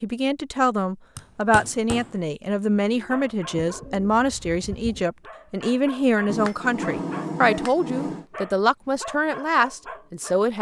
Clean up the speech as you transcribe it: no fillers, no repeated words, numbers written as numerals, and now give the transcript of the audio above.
he began to tell them about St. Anthony and of the many hermitages and monasteries in Egypt, and even here in his own country. For I told you that the luck must turn at last, and so it has.